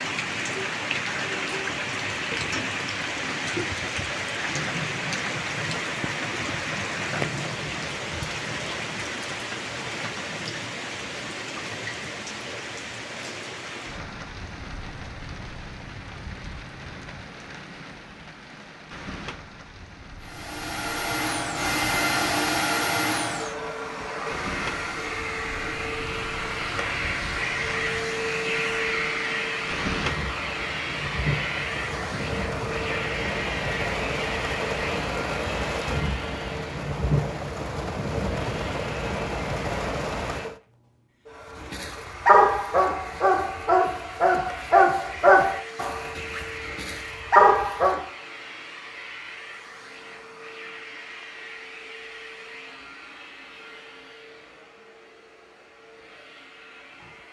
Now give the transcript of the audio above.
(no speech)